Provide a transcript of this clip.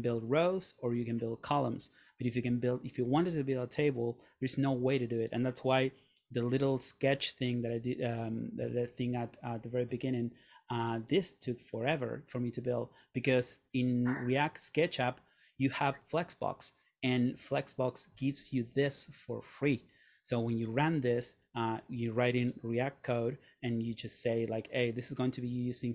build rows or you can build columns. But if you wanted to build a table, there's no way to do it. And that's why the little sketch thing that I did, the thing at the very beginning, this took forever for me to build, because in React SketchUp, you have Flexbox, and Flexbox gives you this for free. So when you run this, you write in React code and you just say like, hey, this is going to be using